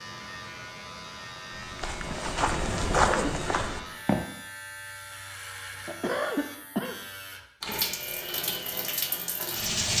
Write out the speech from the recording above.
(no speech)